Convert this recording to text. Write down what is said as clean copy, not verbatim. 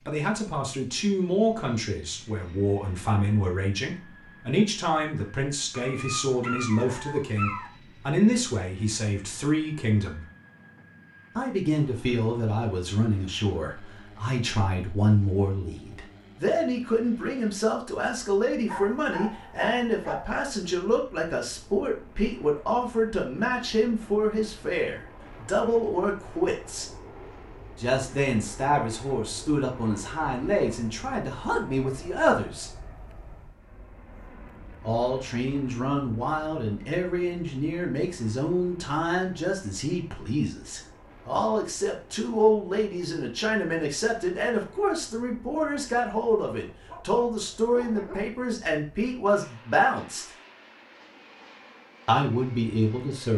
But they had to pass through 2 more countries where war and famine were raging, and each time the prince gave his sword and his loaf to the king, and in this way he saved 3 kingdoms. I began to feel that I was running ashore. I tried one more lead. Then he couldn't bring himself to ask a lady for money, and if a passenger looked like a sport, Pete would offer to match him for his fare. Double or quits. Just then, Stiver's horse stood up on his hind legs and tried to hug me with the others. All trains run wild, and every engineer makes his own time just as he pleases. All except 2 old ladies and a Chinaman accepted, and of course the reporters got hold of it, told the story in the papers, and Pete was bounced. I would be able to serve